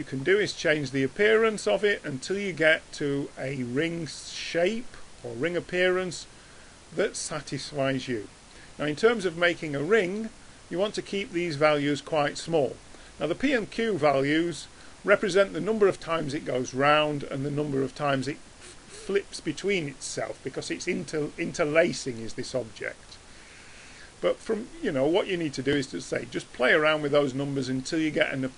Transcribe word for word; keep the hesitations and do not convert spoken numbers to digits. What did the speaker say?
you can do is change the appearance of it until you get to a ring shape or ring appearance that satisfies you. Now in terms of making a ring, you want to keep these values quite small. Now the P and Q values represent the number of times it goes round and the number of times it flips between itself, because it's inter interlacing is this object. But from, you know, what you need to do is to say, just play around with those numbers until you get an